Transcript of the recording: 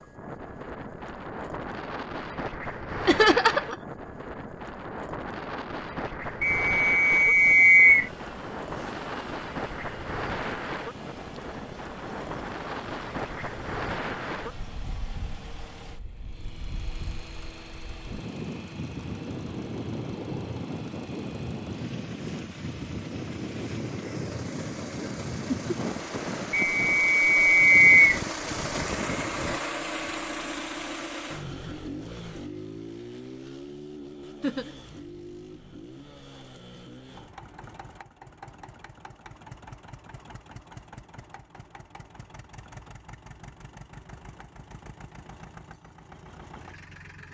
(no speech)